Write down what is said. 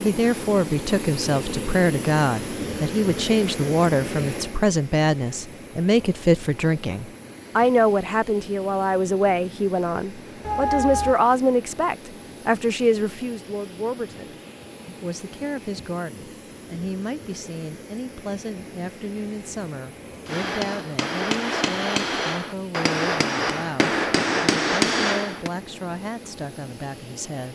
He therefore betook himself to prayer to God, that he would change the water from its present badness and make it fit for drinking. I know what happened here while I was away, he went on. What does Mr. Osmond expect, after she has refused Lord Warburton? It was the care of his garden, and he might be seen any pleasant afternoon in summer, rigged out in a heavy, small tobacco robe and blouse, with a funky old black straw hat stuck on the back of his head.